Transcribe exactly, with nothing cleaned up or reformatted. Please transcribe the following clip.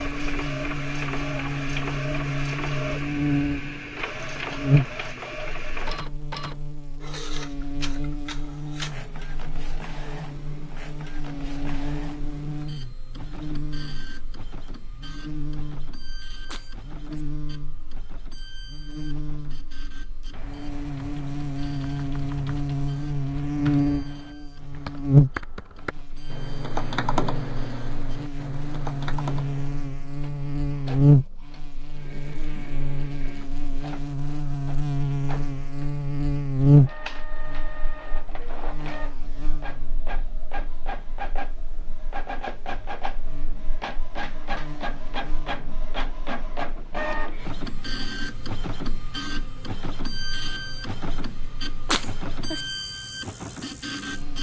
(no speech)